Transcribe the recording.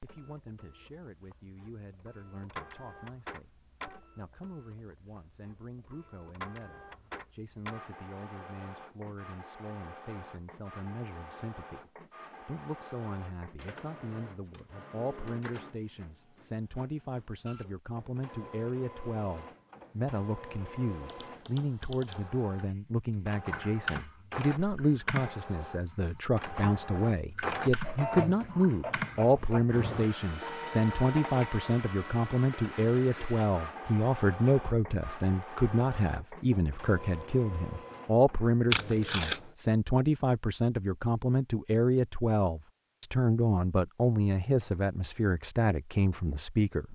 If you want them to share it with you, you had better learn to talk nicely. Now come over here at once, and bring Bruco and Netta." Jason looked at the older man's florid and swollen face and felt a measure of sympathy. "Don't look so unhappy. It's not the end of the world. All perimeter stations, send 25% of your complement to Area 12. Meta looked confused, leaning towards the door, then looking back at Jason. He did not lose consciousness as the truck bounced away, yet he could not move. "All perimeter stations, send 25% of your complement to Area 12. He offered no protest and could not have, even if Kirk had killed him. "All perimeter stations, send 25% of your complement to Area 12. Turned on, but only a hiss of atmospheric static came from the speaker.